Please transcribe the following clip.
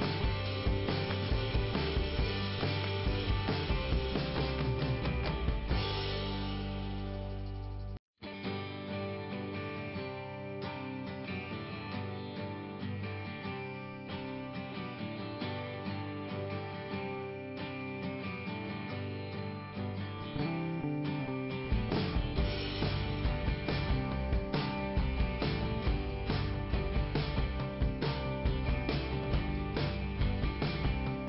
(no speech)